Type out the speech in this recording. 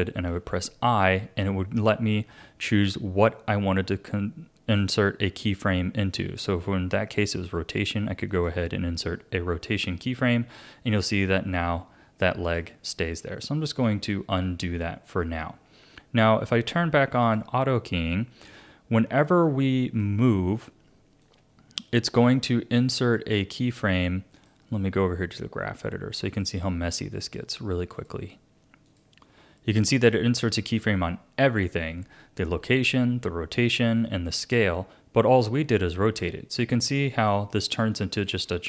and I would press I, and it would let me choose what I wanted to insert a keyframe into. So if in that case it was rotation, I could go ahead and insert a rotation keyframe, and you'll see that now that leg stays there. So I'm just going to undo that for now. Now, if I turn back on auto keying, whenever we move, it's going to insert a keyframe. Let me go over here to the graph editor so you can see how messy this gets really quickly. You can see that it inserts a keyframe on everything, the location, the rotation, and the scale, but all we did is rotate it. So you can see how this turns into just a